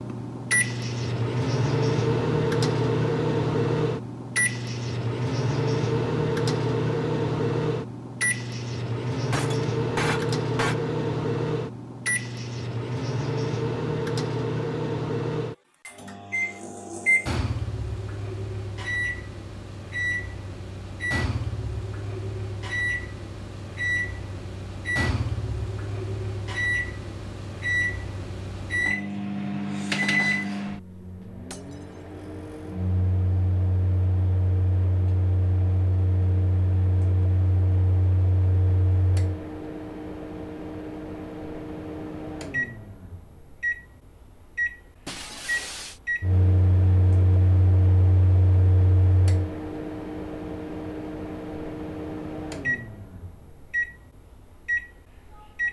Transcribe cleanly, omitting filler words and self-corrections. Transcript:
(no speech)